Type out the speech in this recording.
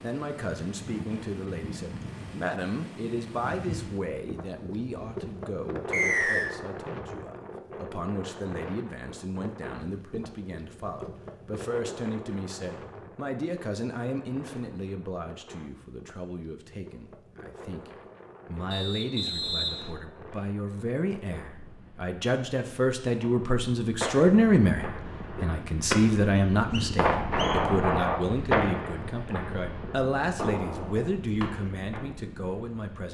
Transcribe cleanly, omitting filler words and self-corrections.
Then my cousin, speaking to the lady, said, "Madam, it is by this way that we are to go to the place I told you of." Upon which the lady advanced and went down, and the prince began to follow. But first, turning to me, said, "My dear cousin, I am infinitely obliged to you for the trouble you have taken. I thank you." "My ladies," replied the porter, "by your very air, I judged at first that you were persons of extraordinary merit, and I conceive that I am not mistaken." The porter, not willing to leave good company, cried, "Alas, ladies, whither do you command me to go in my present